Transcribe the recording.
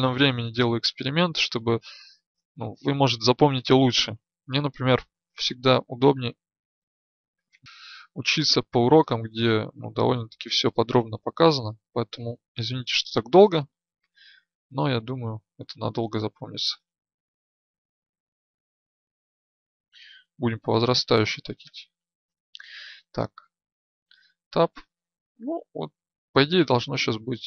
времени делаю эксперимент, чтобы вы, может, запомните лучше. Мне, например, всегда удобнее учиться по урокам, где довольно-таки все подробно показано. Поэтому извините, что так долго, но я думаю, это надолго запомнится. Будем по возрастающей такие. Так, Tab. Вот, по идее, должно сейчас быть